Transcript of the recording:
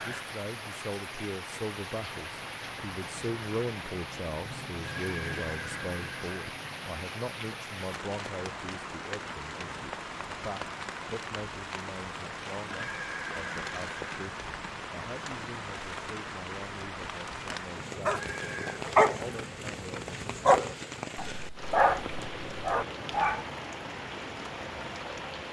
This crowd who saw the pair of silver battles, who would soon ruin poor Charles, who was really a well-disposed boy. I have not mentioned my blonde hair appears to everything as yet, but if Moses remains much longer, I shall ask the question. I hope you will have received my long leave of that summer